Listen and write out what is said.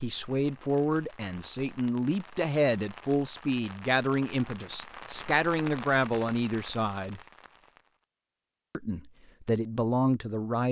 He swayed forward, and Satan leaped ahead at full speed, gathering impetus, scattering the gravel on either side. Certain that it belonged to the rider.